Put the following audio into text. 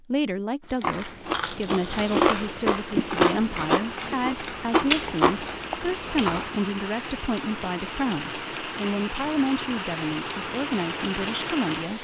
Later, like Douglas, given a title for his services to the Empire, had, as we have seen, first come out under direct appointment by the Crown, and when parliamentary government was organized in British Columbia,